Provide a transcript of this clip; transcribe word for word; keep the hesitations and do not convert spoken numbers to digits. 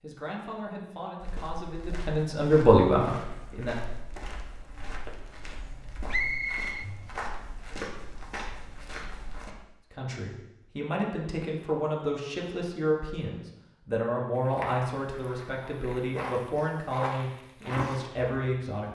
His grandfather had fought in the cause of independence under Bolivar. In that country, he might have been taken for one of those shiftless Europeans that are a moral eyesore to the respectability of a foreign colony in almost every exotic